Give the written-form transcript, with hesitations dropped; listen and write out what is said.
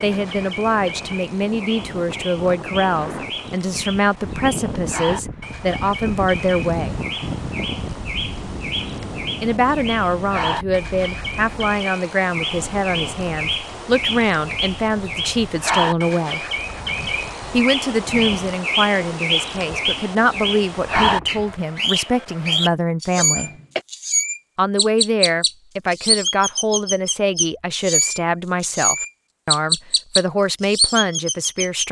They had been obliged to make many detours to avoid corrals and to surmount the precipices that often barred their way. In about an hour, Ronald, who had been half lying on the ground with his head on his hands, looked round and found that the chief had stolen away. He went to the tombs and inquired into his case, but could not believe what Peter told him respecting his mother and family. On the way there, if I could have got hold of an assegai, I should have stabbed myself. For the horse may plunge if a spear strikes.